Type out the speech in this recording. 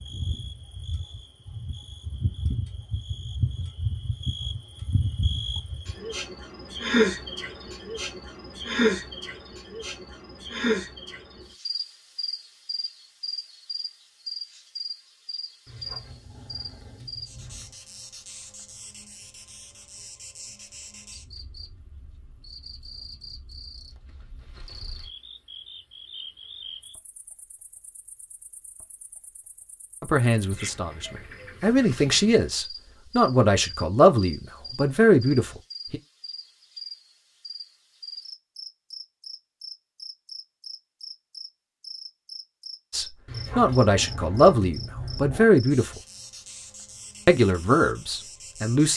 Her hands with astonishment. I really think she is. Not what I should call lovely, you know, but very beautiful. Not what I should call lovely, you know, but very beautiful. Regular verbs. And Lucy